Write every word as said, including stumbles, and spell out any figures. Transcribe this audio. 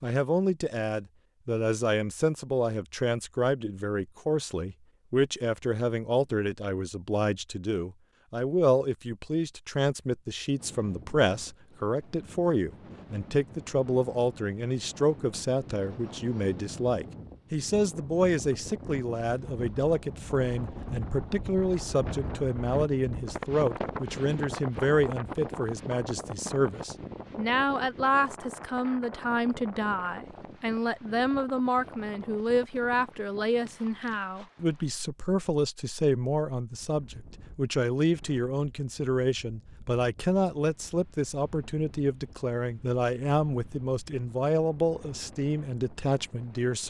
I have only to add that as I am sensible I have transcribed it very coarsely, which after having altered it I was obliged to do, I will, if you please to transmit the sheets from the press, correct it for you, and take the trouble of altering any stroke of satire which you may dislike. He says the boy is a sickly lad of a delicate frame, and particularly subject to a malady in his throat, which renders him very unfit for his Majesty's service. Now at last has come the time to die, and let them of the markmen who live hereafter lay us in how. It would be superfluous to say more on the subject, which I leave to your own consideration, but I cannot let slip this opportunity of declaring that I am with the most inviolable esteem and attachment, dear sir,